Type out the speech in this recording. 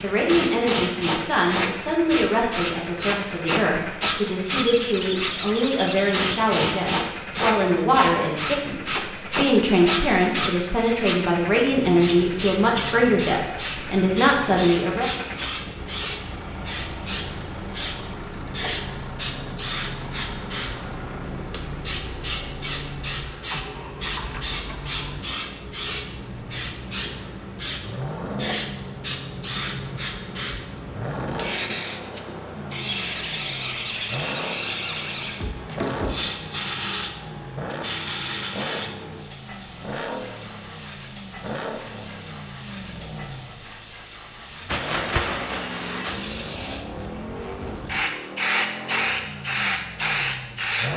The radiant energy from the sun is suddenly arrested at the surface of the Earth, which is heated to only a very shallow depth, while in the water it is different. Being transparent, it is penetrated by the radiant energy to a much greater depth, and is not suddenly arrested.